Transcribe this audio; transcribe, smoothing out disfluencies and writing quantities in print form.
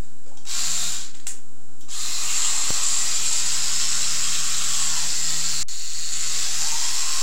(no speech)